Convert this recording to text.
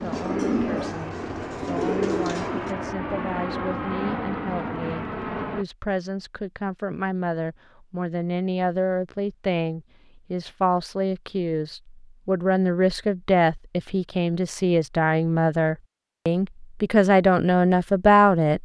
the only person, the only one who could sympathize with me and help me, whose presence could comfort my mother more than any other earthly thing, is falsely accused, would run the risk of death if he came to see his dying mother. Because I don't know enough about it.